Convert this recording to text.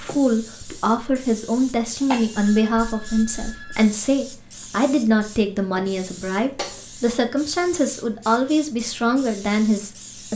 fool to offer his own testimony on behalf of himself and say, I did not take the money as a bribe, the circumstances would always be stronger than his